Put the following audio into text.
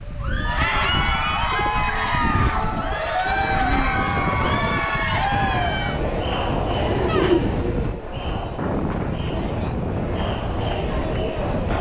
(no speech)